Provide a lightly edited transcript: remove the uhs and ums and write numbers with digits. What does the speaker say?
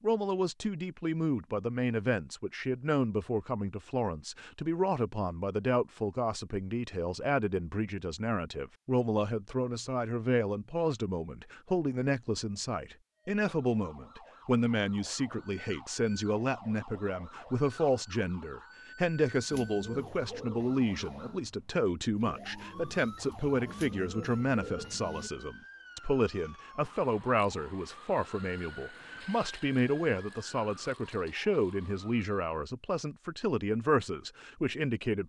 Romola was too deeply moved by the main events which she had known before coming to Florence to be wrought upon by the doubtful gossiping details added in Brigida's narrative. Romola had thrown aside her veil and paused a moment, holding the necklace in sight. Ineffable moment, when the man you secretly hate sends you a Latin epigram with a false gender, hendecasyllables with a questionable elision, at least a toe too much, attempts at poetic figures which are manifest solecism. Politian, a fellow browser who was far from amiable, must be made aware that the solid secretary showed in his leisure hours a pleasant fertility in verses, which indicated